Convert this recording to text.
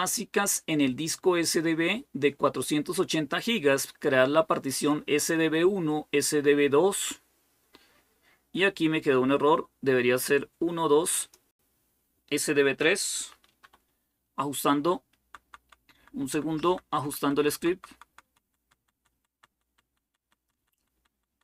básicas en el disco SDB de 480 GB, crear la partición SDB1, SDB2, y aquí me quedó un error, debería ser 1.2 SDB3, ajustando, un segundo, ajustando el script.